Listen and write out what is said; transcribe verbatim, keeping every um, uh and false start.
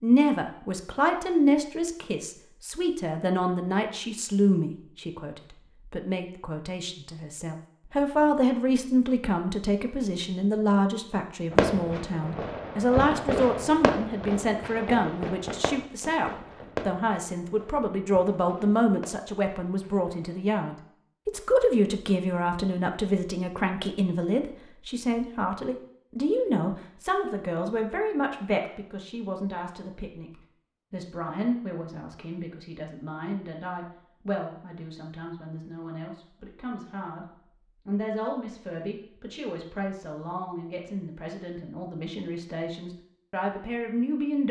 "Never was Clytemnestra's kiss sweeter than on the night she slew me," she quoted, but made the quotation to herself. Her father had recently come to take a position in the largest factory of the small town. As a last resort, someone had been sent for a gun with which to shoot the sow, though Hyacinth would probably draw the bolt the moment such a weapon was brought into the yard. "It's good of you to give your afternoon up to visiting a cranky invalid," she said heartily. "Do you know, some of the girls were very much vexed because she wasn't asked to the picnic. There's Brian, we always ask him because he doesn't mind, and I, well, I do sometimes when there's no one else, but it comes hard. And there's old Miss Furby, but she always prays so long and gets in the president and all the missionary stations. Drive a pair of Nubian